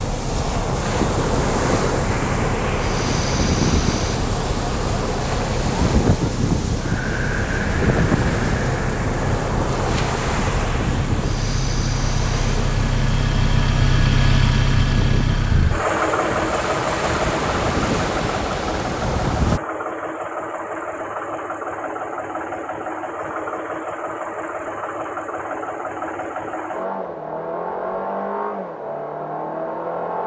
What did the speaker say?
(no speech)